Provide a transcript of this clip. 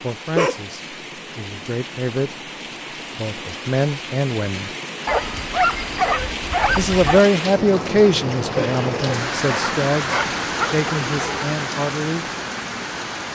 For Francis, he's a great favorite, both with men and women. "This is a very happy occasion, Mr. Hamilton," said Skaggs, shaking his hand heartily.